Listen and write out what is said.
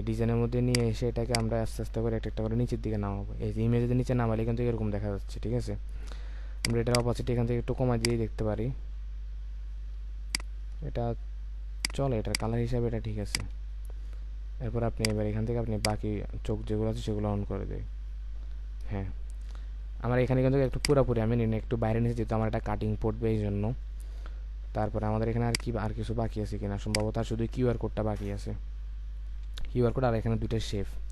ডিজাইনের মধ্যে নিয়ে এসে এটাকে আমরা আস্তে আস্তে করে একটা করে নিচের দিকে নামাবো। এই যে ইমেজের নিচে নামালে কিন্তু এরকম দেখা যাচ্ছে, ঠিক আছে। আমরা এটার অপাসিটি এখান থেকে একটু কমাই দিয়ে দেখতে পারি, এটা চলে, এটার কালার হিসাবে এটা ঠিক আছে। এরপর আপনি এবার এখান থেকে আপনি বাকি চোখ যেগুলো আছে সেগুলো অন করে দেয়। হ্যাঁ, আমার এখানে কিন্তু একটু পুরোপুরি আমি নিয়ে একটু বাইরে নিয়েছি, যেহেতু আমার একটা কাটিং পড়বে এই জন্য। তারপরে আমাদের এখানে আর কিছু বাকি আছে কিনা, সম্ভবত আর শুধু কিউআর কোডটা বাকি আছে, কিউআর কোড আর এখানে দুইটা শেপ।